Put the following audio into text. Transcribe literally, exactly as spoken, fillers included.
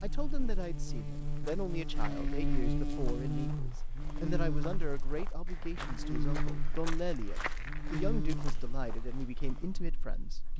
I told him that I had seen him, then only a child, eight years before in Naples, and that I was under great obligations to his uncle, Don Lelio. The young duke was delighted, and we became intimate friends.